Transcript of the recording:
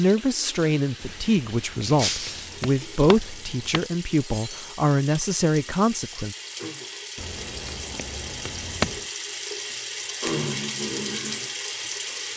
Nervous strain and fatigue which result, with both teacher and pupil, are a necessary consequence.